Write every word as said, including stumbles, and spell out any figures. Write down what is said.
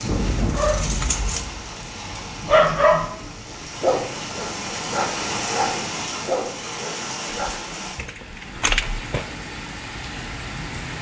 (no speech)